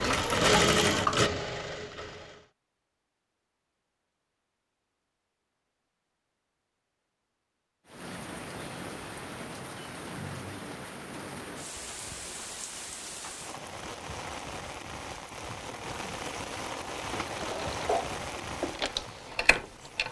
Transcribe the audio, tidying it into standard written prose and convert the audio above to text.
(no speech)